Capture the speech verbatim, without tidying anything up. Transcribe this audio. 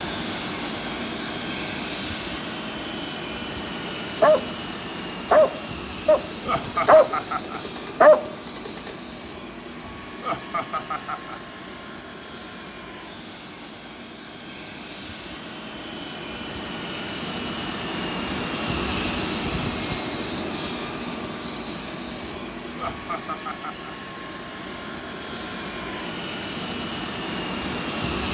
(no speech)